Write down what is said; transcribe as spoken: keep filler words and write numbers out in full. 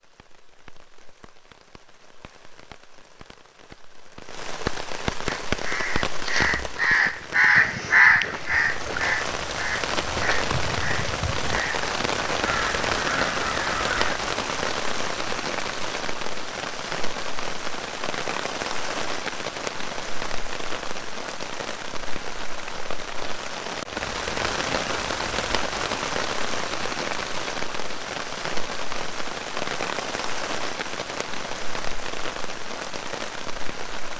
(no speech)